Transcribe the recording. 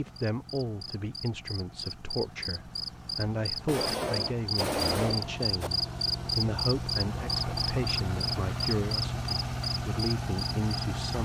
them all to be instruments of torture, and I thought they gave me many chains, in the hope and expectation that my curiosity would lead me into some